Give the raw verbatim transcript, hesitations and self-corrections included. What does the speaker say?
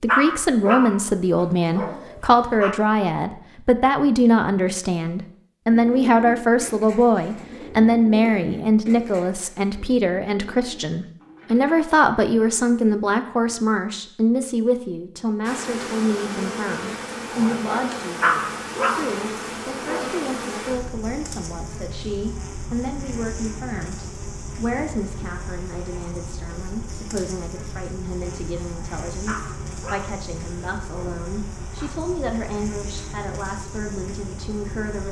The Greeks and Romans, said the old man, called her a dryad, but that we do not understand. And then we had our first little boy, and then Mary, and Nicholas, and Peter, and Christian. I never thought but you were sunk in the Black Horse Marsh, and Missy with you, till Master told me you'd been found, and you'd lodged you here. True, but first we went to school to learn somewhat, said she, and then we were confirmed. Where is Miss Catherine? I demanded sternly, supposing I could frighten him into giving intelligence, by catching him thus alone. She told me that her anguish had at last spurred Linton to incur the